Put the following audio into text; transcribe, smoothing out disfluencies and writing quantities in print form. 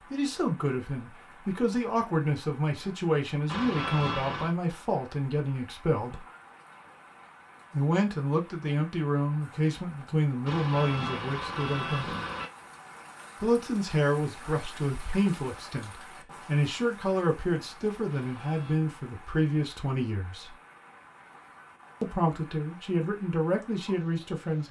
It is so good of him, because the awkwardness of my situation has really come about by my fault in getting expelled. I went and looked at the empty room, the casement between the middle mullions of which stood open. Bulletin's hair was brushed to a painful extent, and his shirt collar appeared stiffer than it had been for the previous 20 years. Prompted her, she had written directly she had reached her friend's